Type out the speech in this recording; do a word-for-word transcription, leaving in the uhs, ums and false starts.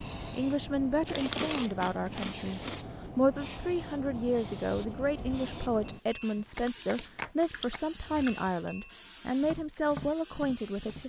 Englishmen better informed about our country. More than three hundred years ago, the great English poet Edmund Spenser lived for some time in Ireland, and made himself well acquainted with its